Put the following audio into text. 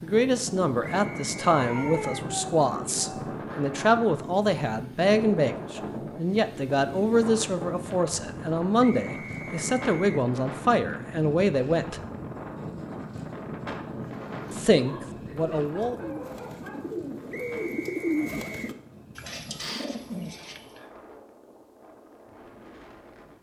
The greatest number at this time with us were squaws, and they traveled with all they had, bag and baggage, and yet they got over this river aforesaid, and on Monday they set their wigwams on fire, and away they went. Think what a wolf...